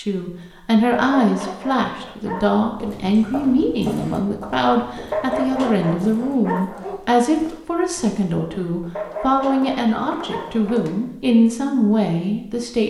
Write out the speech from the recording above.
Chu, and her eyes flashed with a dark and angry meaning among the crowd at the other end of the room, as if for a second or two following an object to whom, in some way, the statement